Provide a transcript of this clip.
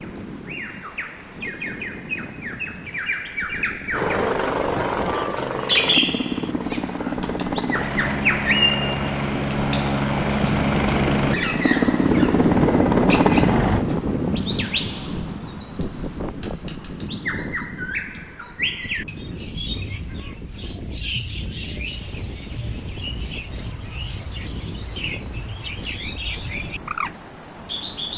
(no speech)